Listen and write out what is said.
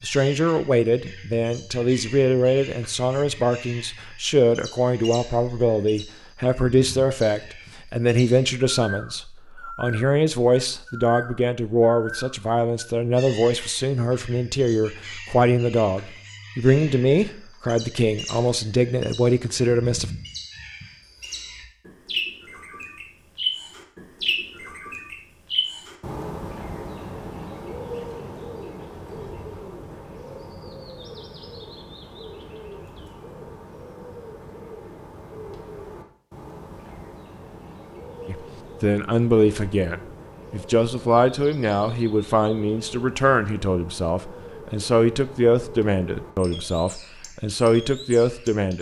The stranger waited, then, till these reiterated and sonorous barkings should, according to all probability, have produced their effect, and then he ventured a summons. On hearing his voice, the dog began to roar with such violence that another voice was soon heard from the interior, quieting the dog. "You bring him to me?" cried the king, almost indignant at what he considered a mystification. Then unbelief again. If Joseph lied to him now, he would find means to return, he told himself, and so he took the oath demanded.